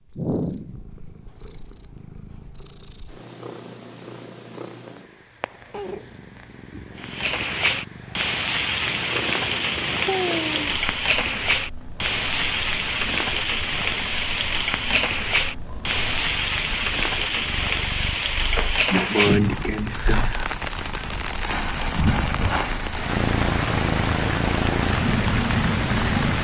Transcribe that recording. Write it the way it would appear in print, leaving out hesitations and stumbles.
Burn the canister.